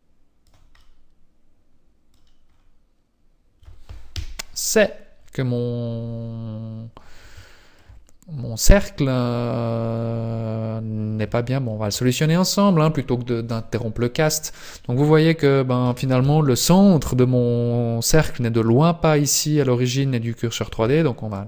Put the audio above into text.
c'est que mon cercle n'est pas bien. Bon, on va le solutionner ensemble, hein, plutôt que d'interrompre le cast. Donc vous voyez que finalement le centre de mon cercle n'est de loin pas ici à l'origine et du curseur 3D. Donc on va